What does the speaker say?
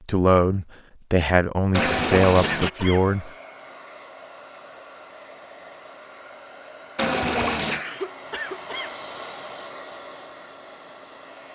To load, they had only to sail up the fjord.